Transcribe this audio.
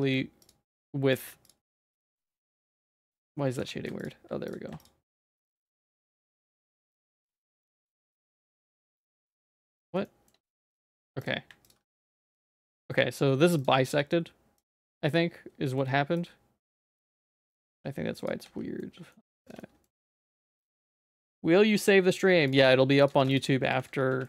with... Why is that shading weird? Oh, there we go. What? Okay. Okay, so this is bisected, I think, is what happened. I think that's why it's weird. Will you save the stream? Yeah, it'll be up on YouTube after